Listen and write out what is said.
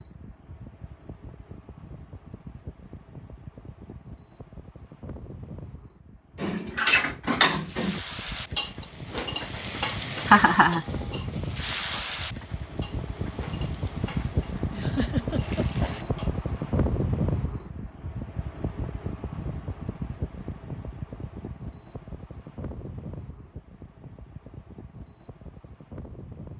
(no speech)